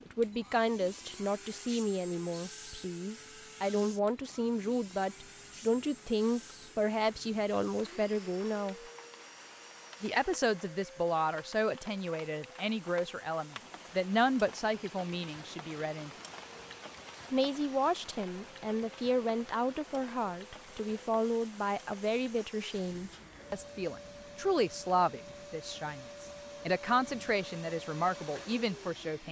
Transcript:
It would be kindest not to see me anymore, please. I don't want to seem rude, but don't you think perhaps you had almost better go now? The episodes of this ballade are so attenuated of any grosser element that none but psychical meaning should be read into them. Maisie watched him, and the fear went out of her heart, to be followed by a very bitter shame. Best feeling, truly Slavic, this shyness, and a concentration that is remarkable even for Chopin.